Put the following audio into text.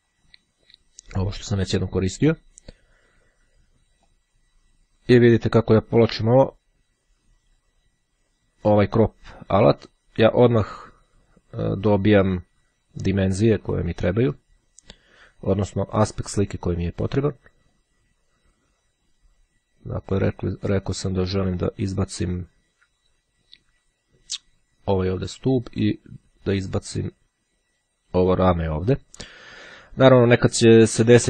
Ovo što sam već jednom koristio. I vidite kako ja povlačim ovo. Ovaj crop alat. Ja odmah dobijam dimenzije koje mi trebaju. Odnosno aspekt slike koji mi je potreban. Dakle, rekao sam da želim da izbacim ovaj ovdje stup i da izbacim ovo rame ovdje. Naravno, nekad će se desiti